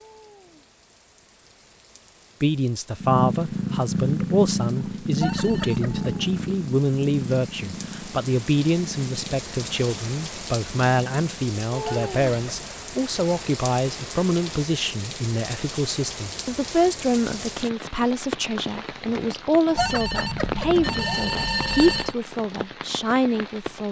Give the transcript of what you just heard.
Obedience to father, husband, or son is exalted into the chiefly womanly virtue, but the obedience and respect of children, both male and female, to their parents also occupies a prominent position in their ethical system. It was the first room of the king's palace of treasure, and it was all of silver, paved with silver, heaped with silver, shining with silver.